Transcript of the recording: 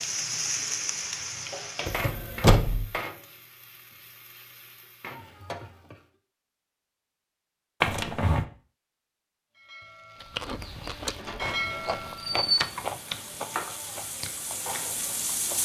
(no speech)